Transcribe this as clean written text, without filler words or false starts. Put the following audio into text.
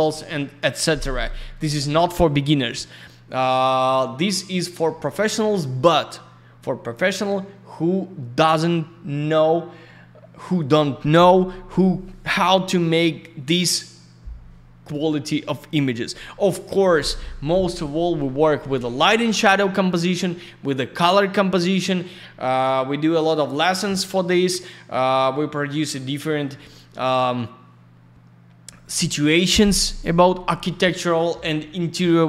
and etc. This is not for beginners. This is for professionals, but for professional who don't know how to make this quality of images. Of course, most of all, we work with a light and shadow composition, with a color composition. We do a lot of lessons for this. We produce different situations about architectural and interior